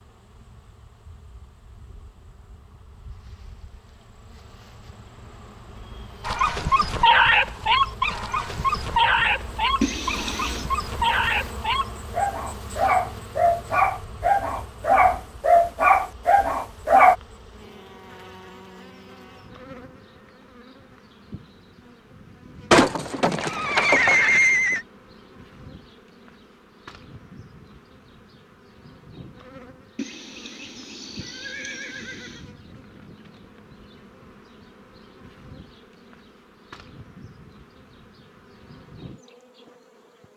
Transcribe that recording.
(no speech)